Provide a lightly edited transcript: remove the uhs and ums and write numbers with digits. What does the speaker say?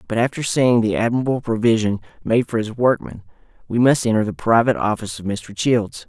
But after seeing the admirable provision made for his workmen, we must enter the private office of Mr. Childs.